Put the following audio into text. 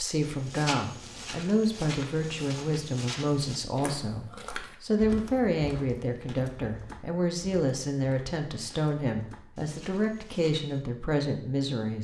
see from God, and those by the virtue and wisdom of Moses also. So they were very angry at their conductor, and were zealous in their attempt to stone him, as the direct occasion of their present miseries.